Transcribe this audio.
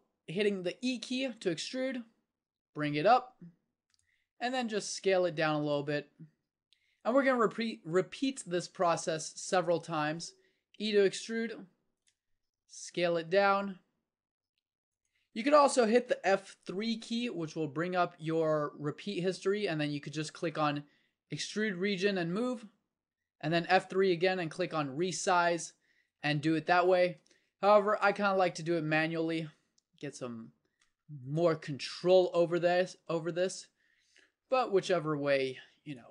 hitting the E key to extrude, bring it up, and then just scale it down a little bit. And we're going to repeat this process several times. E to extrude, scale it down. You could also hit the F3 key, which will bring up your repeat history, and then you could just click on extrude region and move, and then F3 again and click on resize and do it that way. However, I kind of like to do it manually, get some more control over this, but whichever way,